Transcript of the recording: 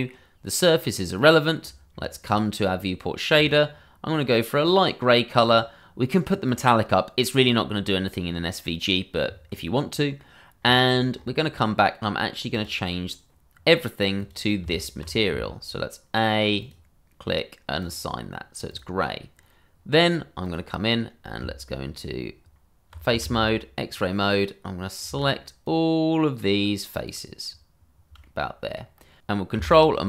The surface is irrelevant. Let's come to our viewport shader. I'm going to go for a light grey colour. We can put the metallic up. It's really not going to do anything in an SVG, but if you want to. And we're going to come back and I'm actually going to change everything to this material. So let's click and assign that so it's grey. Then I'm going to come in and let's go into face mode, X-ray mode. I'm going to select all of these faces about there, and we'll control and